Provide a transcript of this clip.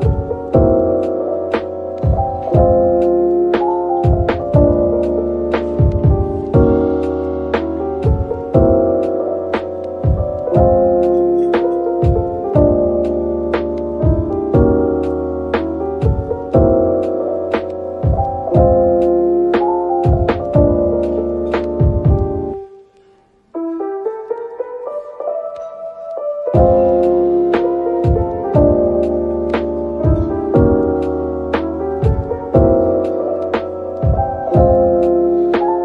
(no speech)